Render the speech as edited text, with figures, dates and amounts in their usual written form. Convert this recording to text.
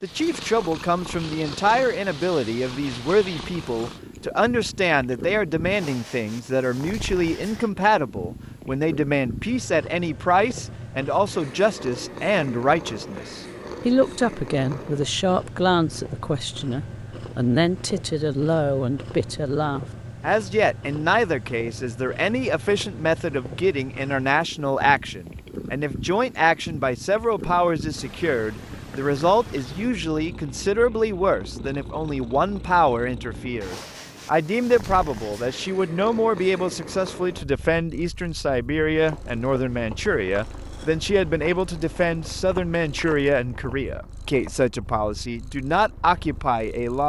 The chief trouble comes from the entire inability of these worthy people to understand that they are demanding things that are mutually incompatible when they demand peace at any price and also justice and righteousness. He looked up again with a sharp glance at the questioner and then tittered a low and bitter laugh. As yet, in neither case is there any efficient method of getting international action, and if joint action by several powers is secured, the result is usually considerably worse than if only one power interfered. I deemed it probable that she would no more be able successfully to defend eastern Siberia and northern Manchuria than she had been able to defend southern Manchuria and Korea. In such a policy do not occupy a